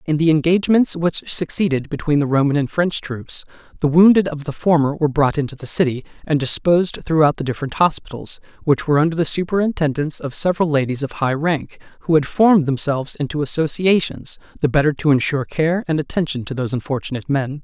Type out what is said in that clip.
In the engagements which succeeded between the Roman and French troops, the wounded of the former were brought into the city and disposed throughout the different hospitals, which were under the superintendence of several ladies of high rank, who had formed themselves into associations, the better to ensure care and attention to those unfortunate men.